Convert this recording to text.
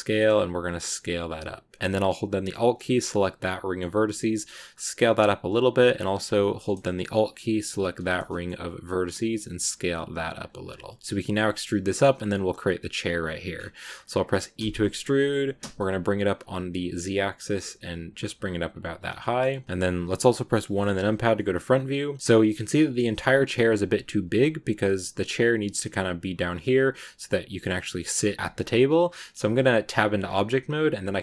scale, and we're going to scale that up. And then I'll hold down the Alt key, select that ring of vertices, scale that up a little bit, and also hold down the Alt key, select that ring of vertices, and scale that up a little. So we can now extrude this up, and then we'll create the chair right here. So I'll press E to extrude. We're going to bring it up on the Z axis and just bring it up about that high. And then let's also press 1 and then numpad to go to front view. So you can see that the entire chair is a bit too big because the chair needs to kind of be down here so that you can actually sit at the table. So I'm going to tab into object mode, and then I